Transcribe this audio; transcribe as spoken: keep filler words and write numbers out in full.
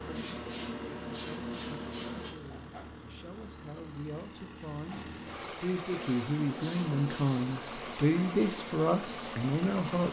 Show us how we are to find dear Dicky, who is lame and kind. Do this for us, and in our hearts